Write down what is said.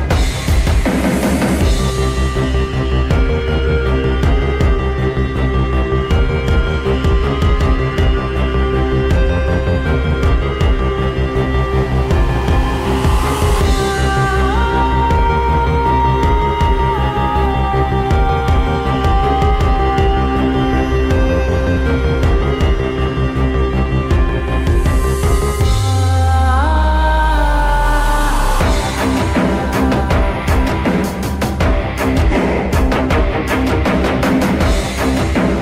(no speech)